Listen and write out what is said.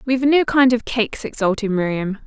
We have a new kind of cakes exalting Miriam.